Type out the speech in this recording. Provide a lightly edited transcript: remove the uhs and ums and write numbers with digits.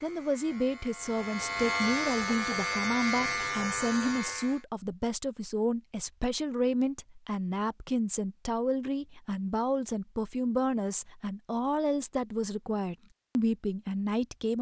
Then the wazir bade his servants take Nur al-Din to the hammam bath and send him a suit of the best of his own, a special raiment, and napkins and towelry and bowls and perfume burners and all else that was required. Weeping, and night came